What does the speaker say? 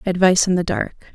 Advice in the Dark.